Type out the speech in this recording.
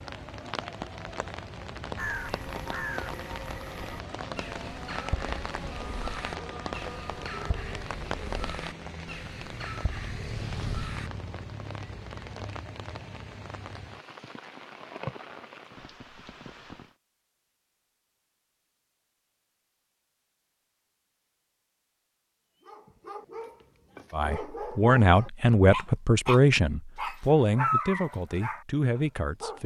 Worn out and wet with perspiration, pulling with difficulty 2 heavy carts